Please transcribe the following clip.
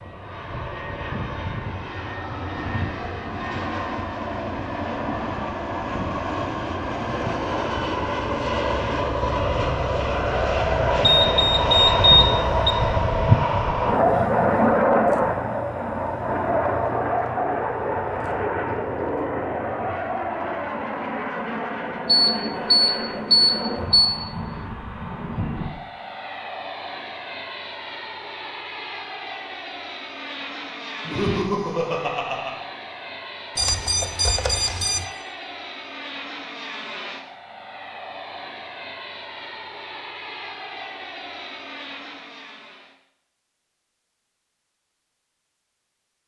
(no speech)